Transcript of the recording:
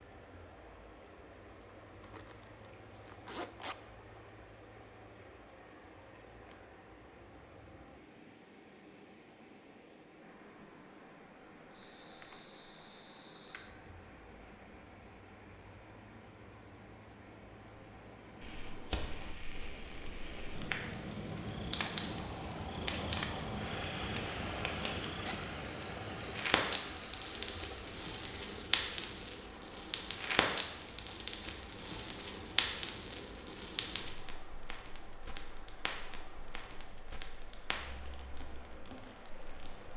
(no speech)